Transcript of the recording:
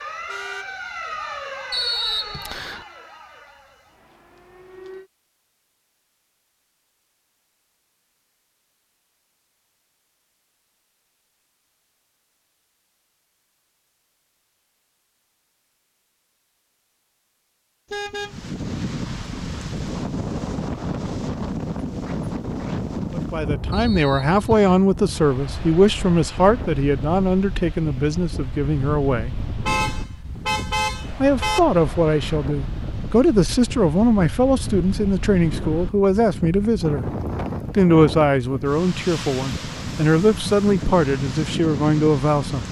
But by the time they were halfway on with the service, he wished from his heart that he had not undertaken the business of giving her away. I have thought of what I shall do. Go to the sister of one of my fellow students in the training school who has asked me to visit her. Looked into his eyes with her own cheerful one, and her lips suddenly parted as if she were going to avow something.